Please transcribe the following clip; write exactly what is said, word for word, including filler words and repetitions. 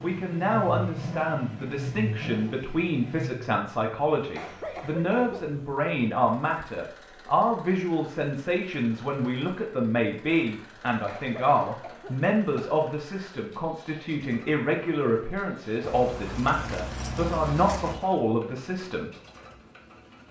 We can now understand the distinction between physics and psychology. The nerves and brain are matter. Our visual sensations when we look at them may be, and I think are, members of the system constituting irregular appearances of this matter, but are not the whole of the system.